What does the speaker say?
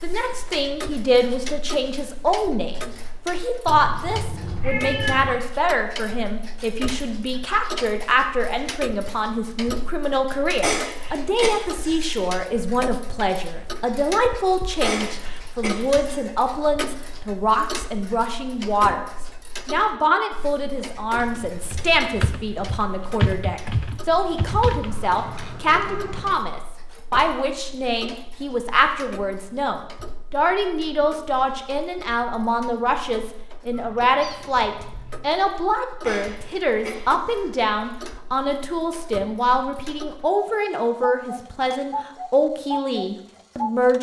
The next thing he did was to change his own name, for he thought this would make matters better for him if he should be captured after entering upon his new criminal career. A day at the seashore is one of pleasure, a delightful change from woods and uplands to rocks and rushing waters. Now Bonnet folded his arms and stamped his feet upon the quarterdeck. So he called himself Captain Thomas, by which name he was afterwards known. Darting needles dodged in and out among the rushes in erratic flight, and a blackbird titters up and down on a tool stem while repeating over and over his pleasant "O-Kee-Lee,"